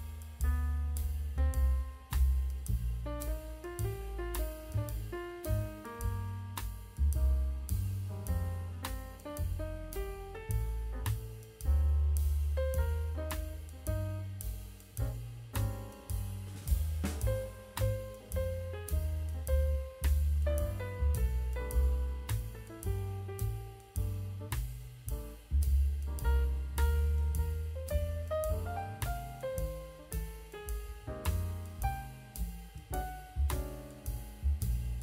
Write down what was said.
(no speech)